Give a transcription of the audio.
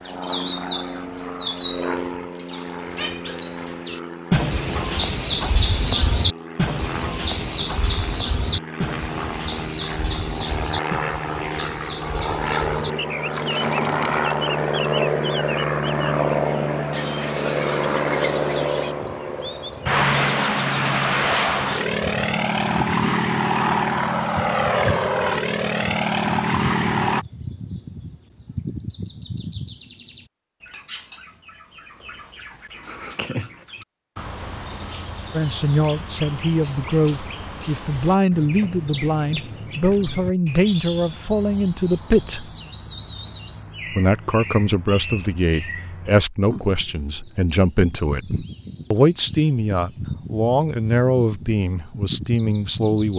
When Señor said he of the Grove, if the blind lead the blind, both are in danger of falling into the pit. When that car comes abreast of the gate, ask no questions and jump into it. A white steam yacht, long and narrow of beam, was steaming slowly